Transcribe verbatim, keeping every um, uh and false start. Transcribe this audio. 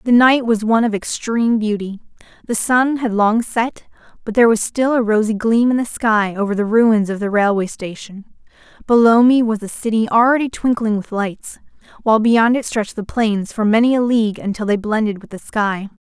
The night was one of extreme beauty. The sun had long set, but there was still a rosy gleam in the sky over the ruins of the railway station. Below me was the city already twinkling with lights, while beyond it stretched the plains for many a league until they blended with the sky.